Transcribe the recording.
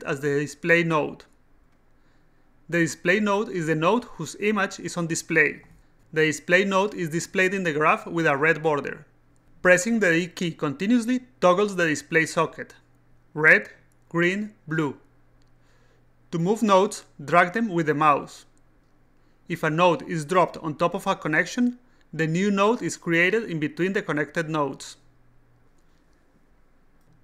as the display node. The display node is the node whose image is on display. The display node is displayed in the graph with a red border. Pressing the D key continuously toggles the display socket. Red, green, blue. To move nodes, drag them with the mouse. If a node is dropped on top of a connection, the new node is created in between the connected nodes.